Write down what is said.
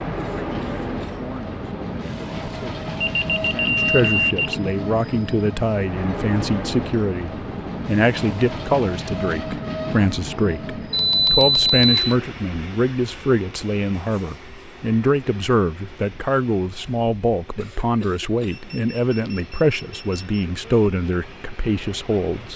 Spanish treasure ships lay rocking to the tide in fancied security, and actually dipped colors to Drake, Francis Drake. 12 Spanish merchantmen rigged as frigates lay in the harbor, and Drake observed that cargo of small bulk but ponderous weight, and evidently precious, was being stowed in their capacious holds.